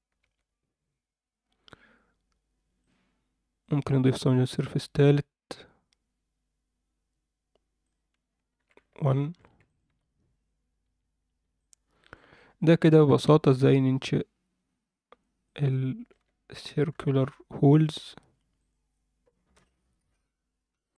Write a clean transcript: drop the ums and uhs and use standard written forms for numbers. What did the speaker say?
ممكن نضيف ثانية سيرفيس تالت 1. ده كده ببساطة ازاي ننشئ السيركولار هولز.